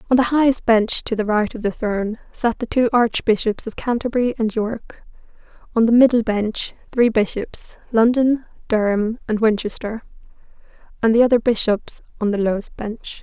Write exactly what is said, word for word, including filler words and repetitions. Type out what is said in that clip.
On the highest bench to the right of the throne sat the two archbishops of Canterbury and York. On the middle bench, three bishops, London, Durham and Winchester, and the other bishops on the lowest bench.